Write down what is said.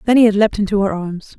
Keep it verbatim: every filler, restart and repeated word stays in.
Then he had leapt into her arms.